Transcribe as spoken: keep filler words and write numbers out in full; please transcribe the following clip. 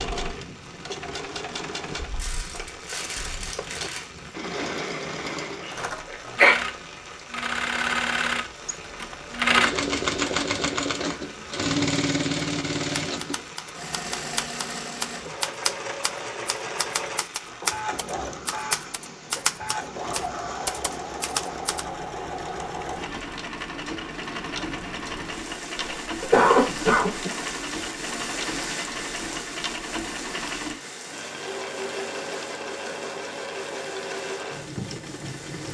(no speech)